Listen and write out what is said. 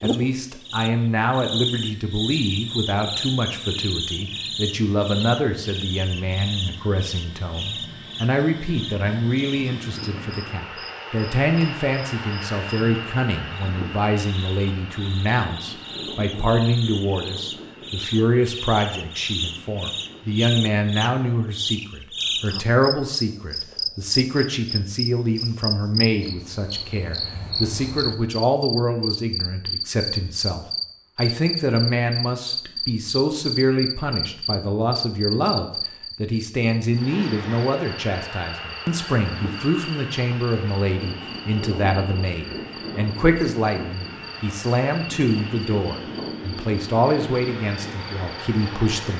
At least I am now at liberty to believe, without too much fatuity, that you love another," said the young man in a caressing tone, "and I repeat that I am really interested for the cat." D'Artagnan fancied himself very cunning when advising Milady to renounce, by pardoning De Wardes, the furious project she had formed. The young man now knew her secret, her terrible secret, the secret she concealed even from her maid with such care, the secret of which all the world was ignorant except himself. "I think that a man must be so severely punished by the loss of your love that he stands in need of no other chastisement." In spring he flew from the chamber of Milady into that of the maid, and quick as lightning he slammed to the door, and placed all his weight against it while Kitty pushed the